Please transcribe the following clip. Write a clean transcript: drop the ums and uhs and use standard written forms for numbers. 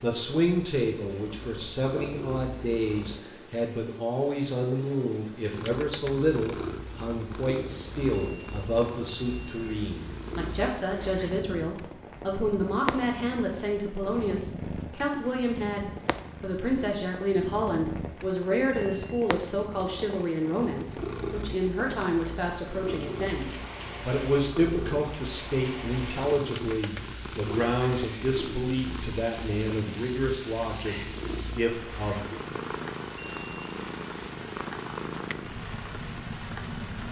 The swing table, which for 70-odd days had been always on the move, if ever so little, hung quite still above the soup tureen. Like Jephthah, judge of Israel, of whom the mock-mad Hamlet sang to Polonius, Count William had, for the Princess Jacqueline of Holland, was reared in the school of so-called chivalry and romance, which in her time was fast approaching its end. But it was difficult to state intelligibly the grounds of disbelief to that man of rigorous logic, if of